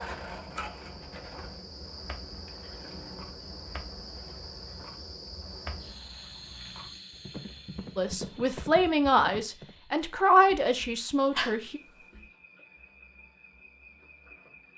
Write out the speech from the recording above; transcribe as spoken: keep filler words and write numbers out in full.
with flaming eyes, and cried as she smote her